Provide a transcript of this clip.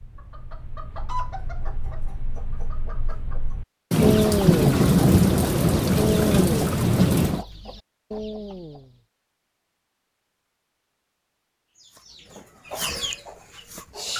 (no speech)